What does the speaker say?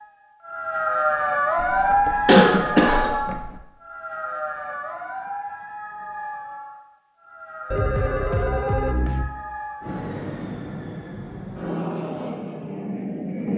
(no speech)